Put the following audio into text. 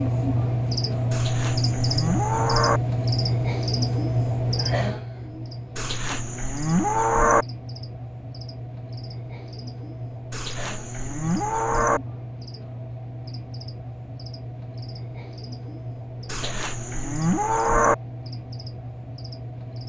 (no speech)